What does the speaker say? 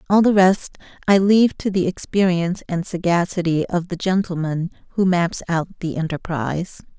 All the rest I leave to the experience and sagacity of the gentleman who maps out the enterprise.